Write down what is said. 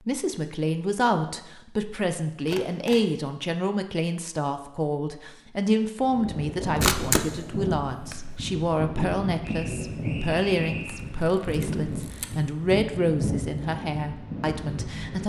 Mrs. Maclean was out, but presently an aide on General Maclean's staff called and informed me that I was wanted at Willard's. She wore a pearl necklace, pearl earrings, pearl bracelets, and red roses in her hair. And